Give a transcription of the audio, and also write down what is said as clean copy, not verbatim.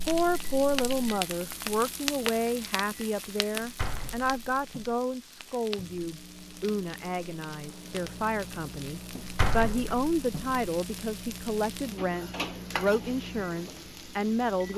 Poor little mother, working away happy up there, and I've got to go and scold you. Una agonized, their fire company, but he owned the title because he collected rent, wrote insurance, and meddled